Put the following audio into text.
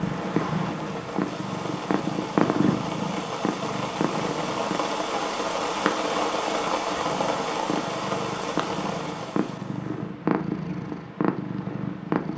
(no speech)